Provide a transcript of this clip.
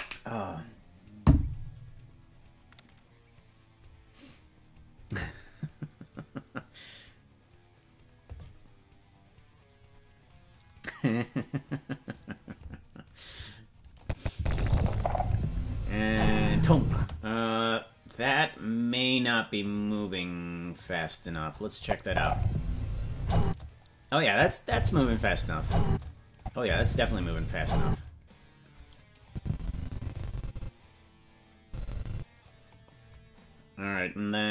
And Tonk. That may not be moving fast enough. Let's check that out. Oh yeah, that's moving fast enough. Oh yeah, that's definitely moving fast enough. Alright, and then